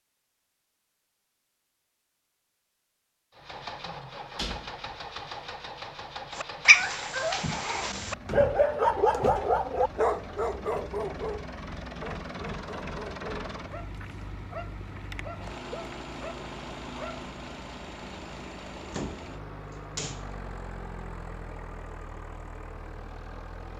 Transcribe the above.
(no speech)